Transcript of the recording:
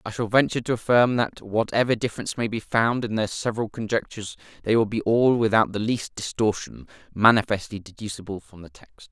I shall venture to affirm that whatever difference may be found in their several conjectures, they will be all, without the least distortion, manifestly deducible from the text.